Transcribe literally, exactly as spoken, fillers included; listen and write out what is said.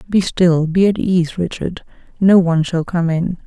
Be still, be at ease, Richard. No one shall come in.